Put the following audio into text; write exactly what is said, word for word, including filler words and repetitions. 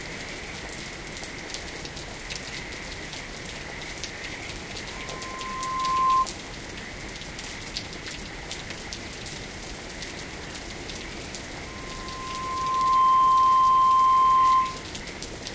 (no speech)